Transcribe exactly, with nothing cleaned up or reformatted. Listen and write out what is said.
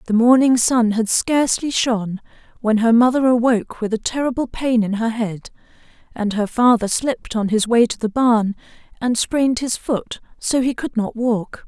The morning sun had scarcely shone when her mother awoke with a terrible pain in her head, and her father slipped on his way to the barn and sprained his foot so he could not walk.